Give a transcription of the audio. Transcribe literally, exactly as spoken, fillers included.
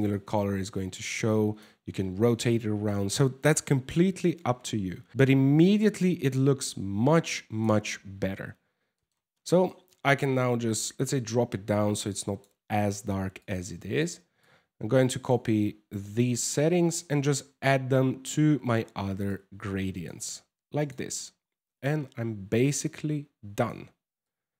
color is going to show. You can rotate it around. So that's completely up to you. But immediately it looks much, much better. So I can now just, let's say, drop it down so it's not as dark as it is. I'm going to copy these settings and just add them to my other gradients like this. And I'm basically done.